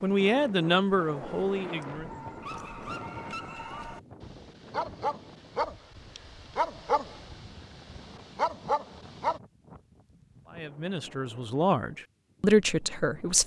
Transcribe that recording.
When we add the number of wholly ignorant... of ministers was large. Literature to her, it was